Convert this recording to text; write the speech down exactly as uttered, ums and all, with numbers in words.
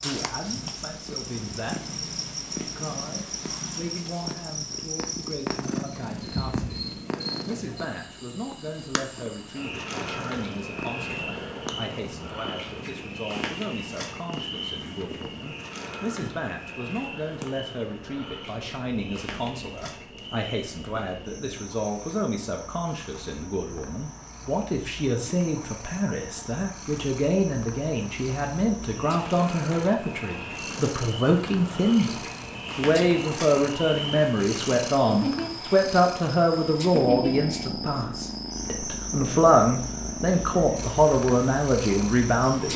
Igen, megszólították, kaj, végig one hand towards the great Makai's castle. This advance was not going to let her retrieve it by shining as a constable. I hasten to add that this resolve was only subconscious, if you will, woman. Missus Batch was not going to let her retrieve it by shining as a consoler. I hasten to add that this resolve was only subconscious in the good woman. What if she essayed for Paris that which again and again she had meant to graft onto her repertory, the provoking Finley? The wave of her returning memory swept on, swept up to her with a roar the instant past, and flung, then caught the horrible analogy and rebounded.